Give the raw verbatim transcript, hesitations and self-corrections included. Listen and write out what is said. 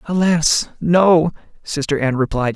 "Alas, no," Sister Anne replied.